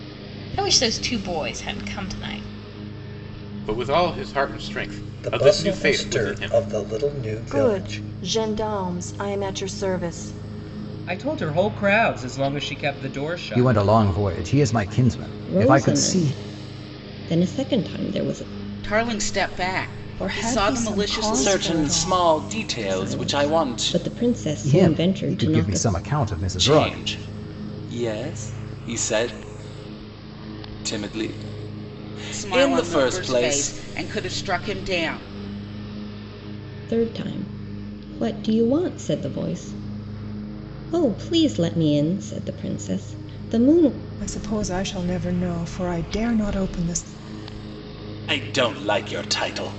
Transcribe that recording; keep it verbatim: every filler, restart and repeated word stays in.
I wish those two boys hadn't come tonight. But with all his heart and strength, the of this new faith within him, of the little new village. Good. Gendarmes, I am at your service. I told her whole crowds as long as she kept the door shut. You went a long voyage. He is my kinsman. Rosamond. If I could see... Then a second time there was a... Tarling stepped back. Or he saw the malicious certain small details which I want. But the princess soon ventured to give me some account of Missus Change. Roy. Yes, he said, timidly. Smile in the first place, and could have struck him down. Third time. What do you want? Said the voice. Oh, please let me in, said the princess. The moon... I suppose I shall never know, for I dare not open this... I don't like your title.